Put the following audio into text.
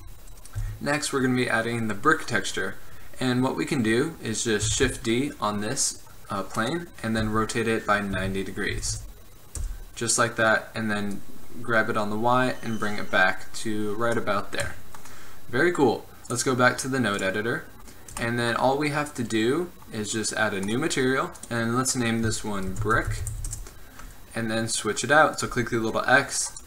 Next, we're going to be adding the brick texture. And what we can do is just Shift D on this plane and then rotate it by 90 degrees. Just like that, and then grab it on the Y and bring it back to right about there. Very cool. Let's go back to the node editor, and then all we have to do is just add a new material, and let's name this one brick, and then switch it out. So click the little X